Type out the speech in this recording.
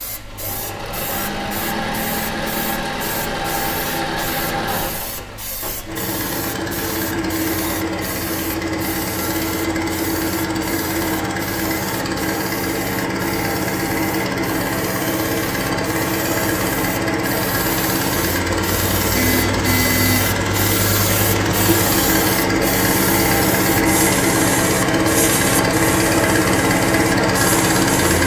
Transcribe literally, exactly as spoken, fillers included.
(no speech)